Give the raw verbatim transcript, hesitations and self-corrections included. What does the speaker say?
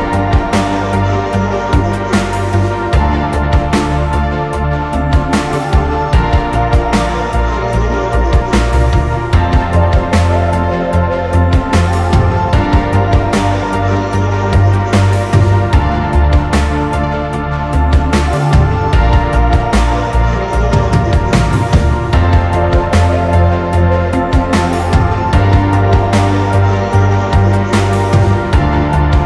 (no speech)